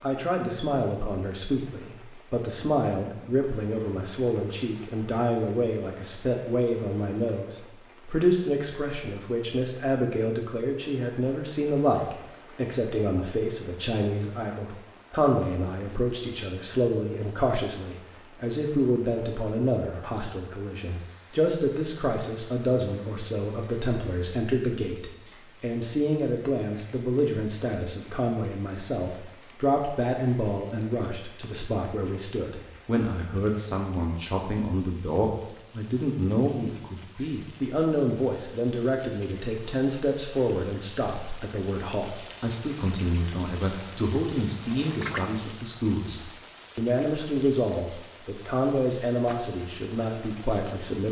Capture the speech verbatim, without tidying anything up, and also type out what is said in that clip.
I tried to smile upon her sweetly, but the smile, rippling over my swollen cheek and dying away like a spent wave on my nose, produced an expression of which Miss Abigail declared she had never seen the like, excepting on the face of a Chinese idol. Conway and I approached each other slowly and cautiously, as if we were bent upon another hostile collision. Just at this crisis a dozen or so of the Templars entered the gate, and seeing at a glance the belligerent status of Conway and myself, dropped bat and ball and rushed to the spot where we stood. When I heard someone chopping on the door, I didn't know who it could be. The unknown voice then directed me to take ten steps forward and stop at the word halt. I still continued, however, to hold in esteem the studies of the schools. Unanimously resolved that Conway's animosity should not be quietly submitted